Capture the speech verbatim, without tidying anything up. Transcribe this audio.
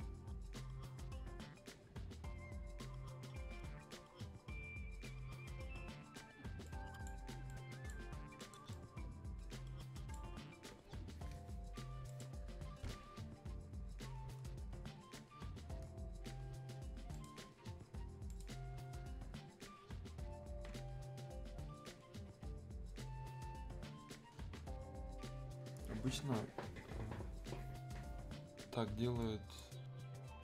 Обычно так делают